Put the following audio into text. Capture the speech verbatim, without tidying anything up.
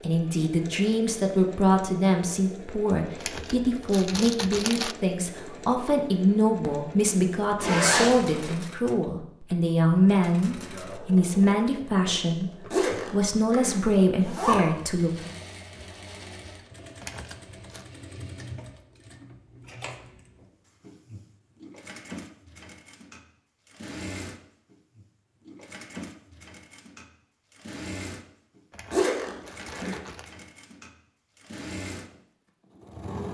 And indeed, the dreams that were brought to them seemed poor, pitiful, make-believe things, often ignoble, misbegotten, sordid, and cruel. And the young man, in his manly fashion, was no less brave and fair to look.